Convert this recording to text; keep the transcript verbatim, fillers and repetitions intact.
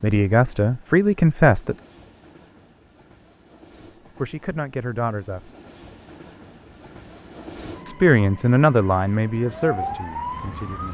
Lady Augusta freely confessed that for she could not get her daughters up. Experience in another line may be of service to you, continued